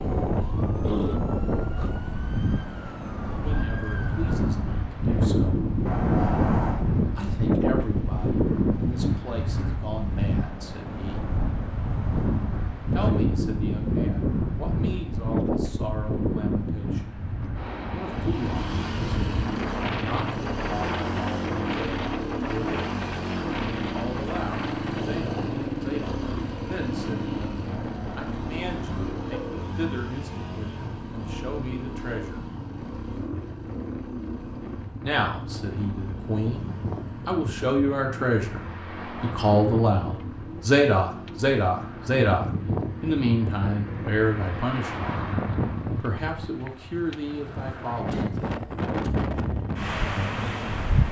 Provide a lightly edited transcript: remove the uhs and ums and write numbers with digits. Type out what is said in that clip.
whenever it pleases me to do so. I think everybody in this place has gone mad, said he. Tell me, said the young man, what means all this sorrow and lamentation? What a fool I was not to have bought that bottle of oil. All of it laughed. Zadok, Zadok. Then said the young man, I command you to take me thither instantly, and show me the treasure. Now, said he to the queen, I will show you our treasure. He called aloud, Zadok, Zadok, Zadok. In the meantime, bear thy punishment. Perhaps it will cure thee of thy folly.